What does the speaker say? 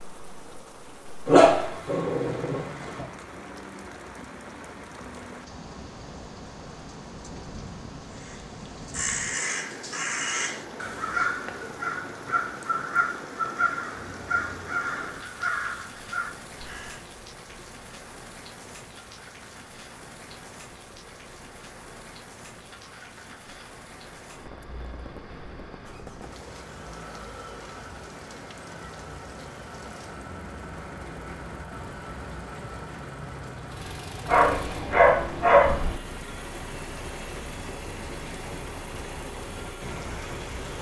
(no speech)